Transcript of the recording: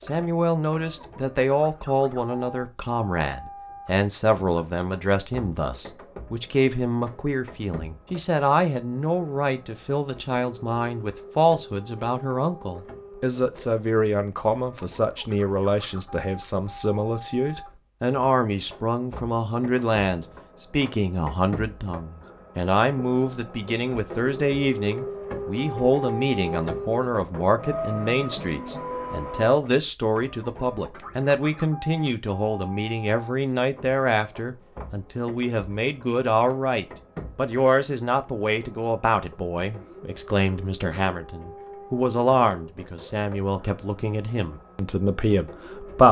Samuel noticed that they all called one another comrade, and several of them addressed him thus, which gave him a queer feeling. She said I had no right to fill the child's mind with falsehoods about her uncle. Is it so very uncommon for such near relations to have some similitude? An army sprung from 100 lands, speaking 100 tongues. And I move that beginning with Thursday evening, we hold a meeting on the corner of Market and Main Streets, and tell this story to the public, and that we continue to hold a meeting every night thereafter until we have made good our right." "But yours is not the way to go about it, boy," exclaimed Mr. Hamerton, who was alarmed because Samuel kept looking at him. "But